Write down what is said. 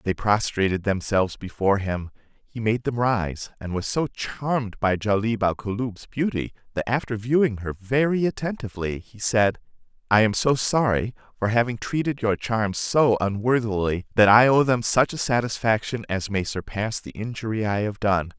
They prostrated themselves before him. He made them rise, and was so charmed by Jalib al-Qulub's beauty that after viewing her very attentively, he said, "I am so sorry for having treated your charms so unworthily that I owe them such a satisfaction as may surpass the injury I have done.